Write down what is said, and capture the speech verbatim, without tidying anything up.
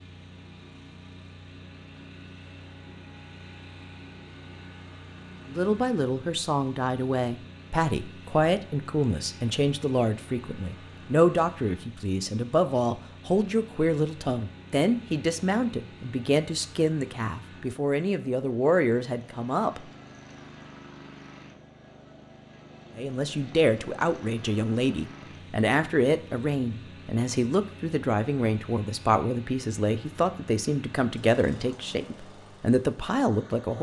Little by little, her song died away. Patty, quiet and coolness, and change the lard frequently. No doctor, if you please, and above all, hold your queer little tongue. Then he dismounted and began to skin the calf before any of the other warriors had come up. Unless you dare to outrage a young lady. And after it, a rain. And as he looked through the driving rain toward the spot where the pieces lay, he thought that they seemed to come together and take shape, and that the pile looked like a whole